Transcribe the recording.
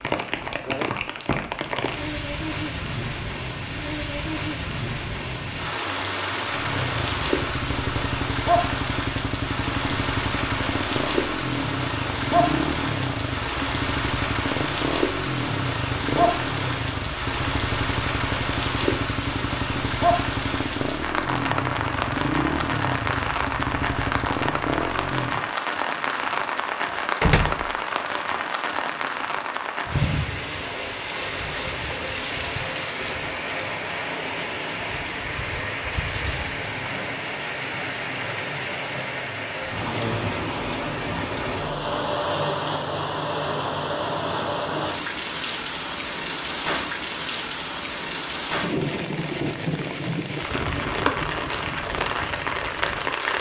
(no speech)